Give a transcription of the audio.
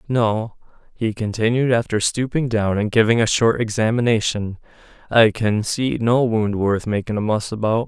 No, he continued after stooping down and giving a short examination. I can see no wound worth making a muss about.